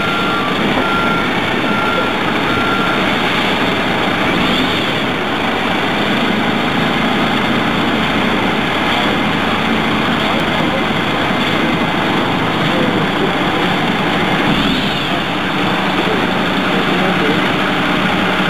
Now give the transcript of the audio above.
(no speech)